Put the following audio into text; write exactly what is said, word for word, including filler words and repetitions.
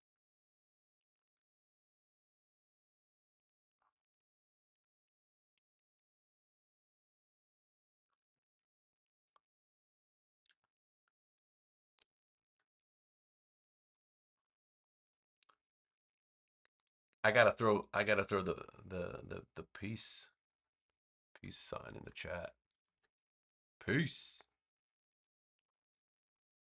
I gotta throw I gotta throw the the the the peace peace sign in the chat. Peace.